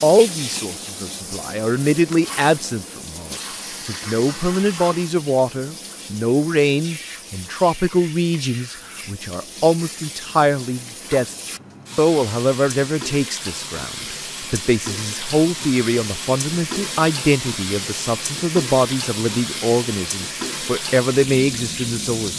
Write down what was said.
All these sources of supply are admittedly absent from Mars, with no permanent bodies of water, no rain, and tropical regions which are almost entirely desert. Boyle, however, never takes this ground, but bases his whole theory on the fundamental identity of the substance of the bodies of living organisms wherever they may exist in the solar system.